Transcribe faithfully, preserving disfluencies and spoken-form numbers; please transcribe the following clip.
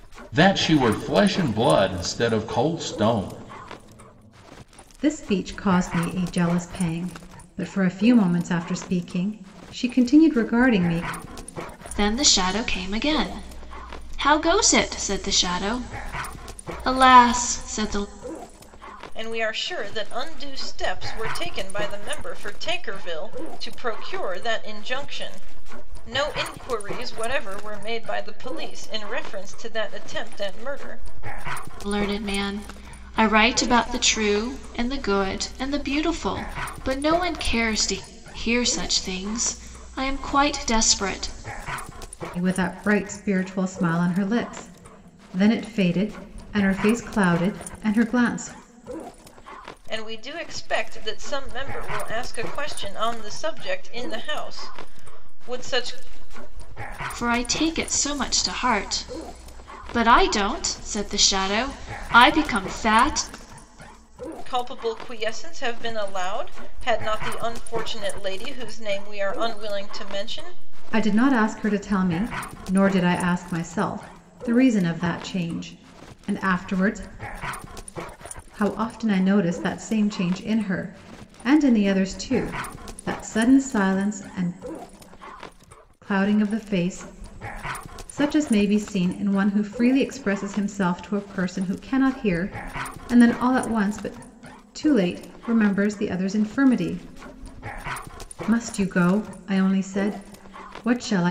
That she were flesh and blood instead of cold stone. This speech caused me a jealous pang, but for a few moments after speaking, she continued regarding me. Then the shadow came again. "How goes it?" said the shadow. "Alas," said the... And we are sure that undue steps were taken by the member for Tankerville to procure that injunction. No inquiries whatever were made by the police in reference to that attempt at murder. Learned man, I write about the true, and the good, and the beautiful, but no one cares to hear such things. I am quite desperate. With that bright spiritual smile on her lips. Then it faded, and her face clouded, and her glance. And we do expect that some member will ask a question on the subject in the House. Would such... For I take it so much to heart. But I don't, said the shadow. I become fat. Culpable quiescence have been allowed, had not the unfortunate lady whose name we are unwilling to mention. I did not ask her to tell me, nor did I ask myself, the reason of that change. And afterwards, how often I noticed that same change in her, and in the others too, that sudden silence and clouding of the face, such as may be seen in one who freely expresses himself to a person who cannot hear, and then all at once, but too late, remembers the other's infirmity. Must you go? I only said. What shall I